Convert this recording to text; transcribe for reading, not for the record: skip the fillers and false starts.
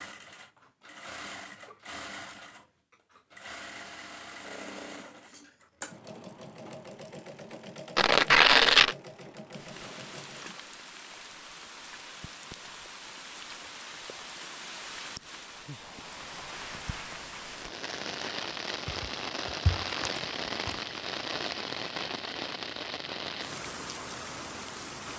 (no speech)